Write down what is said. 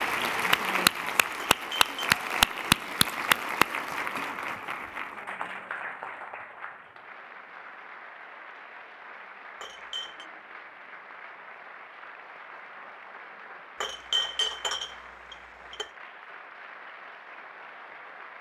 (no speech)